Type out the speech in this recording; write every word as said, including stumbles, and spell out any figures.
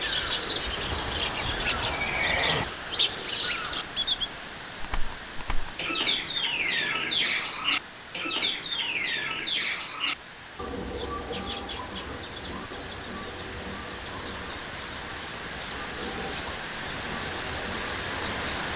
(no speech)